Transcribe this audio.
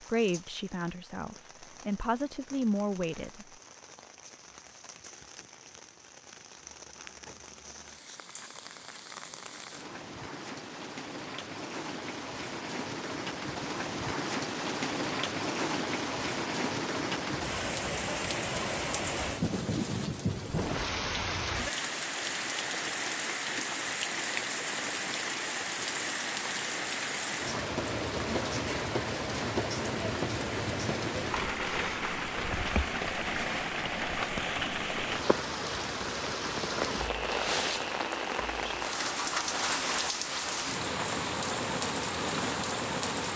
Brave she found herself, and positively more weighted.